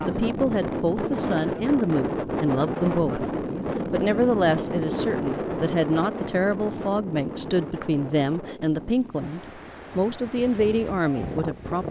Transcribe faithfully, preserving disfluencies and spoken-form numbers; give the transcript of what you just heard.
The people had both the Sun and the Moon, and loved them both; but nevertheless it is certain that had not the terrible Fog Bank stood between them and the Pink Land, most of the invading army would have promptly